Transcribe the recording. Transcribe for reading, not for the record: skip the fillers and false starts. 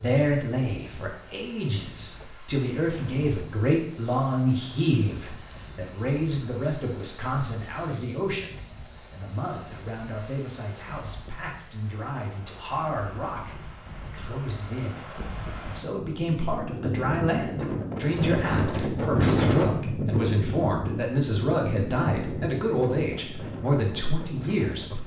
There it lay for ages, till the earth gave a great long heave that raised the rest of Wisconsin out of the ocean, and the mud around our Favosite's house packed and dried into hard rock and closed it in. And so it became part of the dry land. The stranger asked for Mrs. Rugg, and was informed that Mrs. Rugg had died at a good old age, more than 20 years before.